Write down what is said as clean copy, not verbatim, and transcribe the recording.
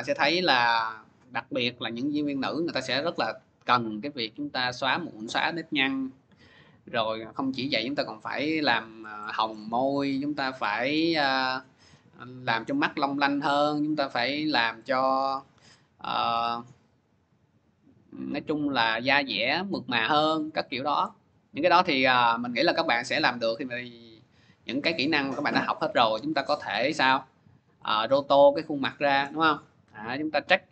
sẽ thấy là đặc biệt là những diễn viên nữ, người ta sẽ rất là cần cái việc chúng ta xóa mụn, xóa nếp nhăn. Rồi không chỉ vậy, chúng ta còn phải làm hồng môi, chúng ta phải làm cho mắt long lanh hơn, chúng ta phải làm cho nói chung là da dẻ mượt mà hơn, các kiểu đó. Những cái đó thì mình nghĩ là các bạn sẽ làm được khi mà những cái kỹ năng mà các bạn đã học hết rồi. Chúng ta có thể sao roto cái khuôn mặt ra, đúng không? Chúng ta check